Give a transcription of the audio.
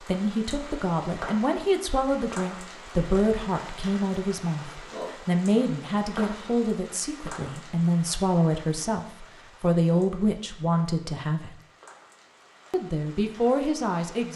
Then he took the goblet, and when he had swallowed the drink, the bird heart came out of his mouth. The maiden had to get hold of it secretly and then swallow it herself, for the old witch wanted to have it. There before his eyes